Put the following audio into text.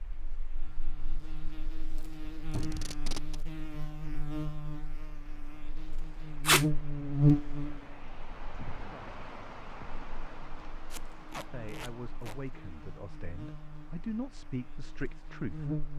I was awakened at Ostend. I do not speak the strict truth.